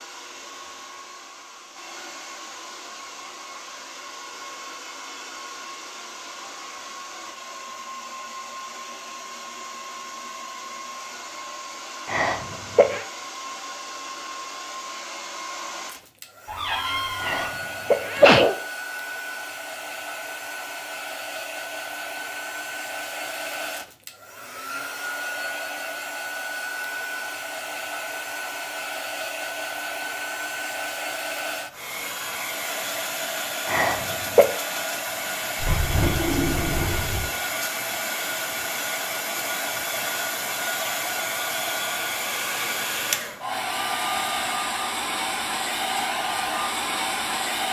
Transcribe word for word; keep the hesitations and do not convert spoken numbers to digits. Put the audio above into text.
(no speech)